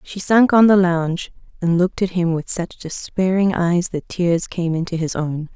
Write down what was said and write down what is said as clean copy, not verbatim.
She sank on the lounge and looked at him with such despairing eyes that tears came into his own.